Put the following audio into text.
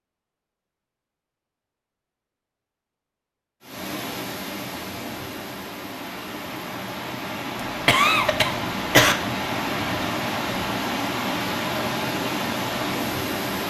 (no speech)